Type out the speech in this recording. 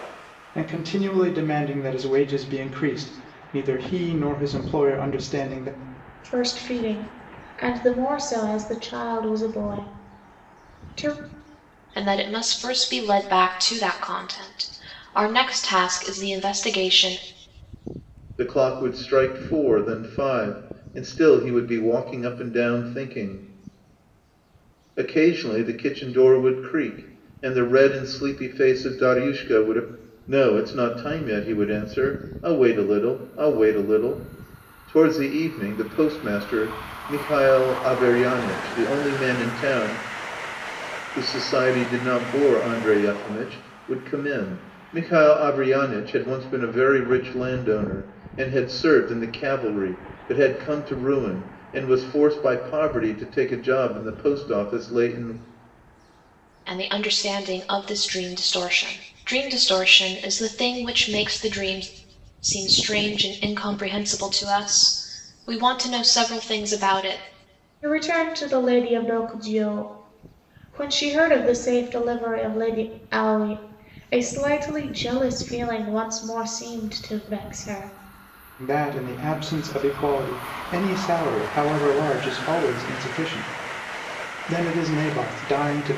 and continually demanding that his wages be increased, neither he nor his employer understanding the first feeding, and the more so as the child was a boy. And that it must first be led back to that content. Our next task is the investigation. The clock would strike 4, then 5, and still he would be walking up and down thinking. Occasionally the kitchen door would creak, and the red and sleepy face of Daryushka would appear. "No, it's not time yet," he would answer. "I'll wait a little, I'll wait a little." Towards the evening, the postmaster, Mikhail Averyanich, the only man in town whose society did not bore Andrei Yefimitch, would come in. Mikhail Averyanich had once been a very rich landowner, and had served in the cavalry, but had come to ruin, and was forced by poverty to take a job in the post office late in... And the understanding of this dream distortion. Dream distortion is the thing which makes the dreams seem strange and incomprehensible to us. We want to know several things about it. We return to the Lady of Dokujio. When she heard of the safe delivery of Lady Aoi, a slightly jealous feeling once more seemed to vex her. That, in the absence of equality, any salary, however large, is always insufficient. Then it is Naboth dying to